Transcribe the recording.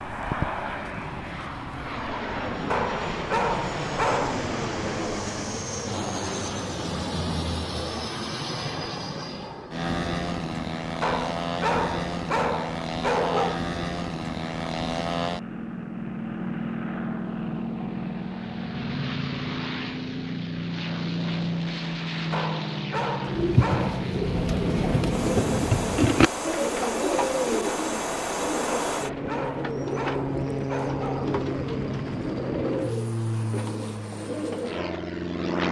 (no speech)